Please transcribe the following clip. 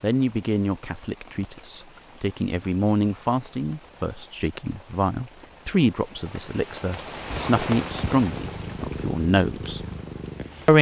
Then you begin your Catholic treatise, taking every morning fasting, first shaking the vial, 3 drops of this elixir, snuffing it strongly up your nose.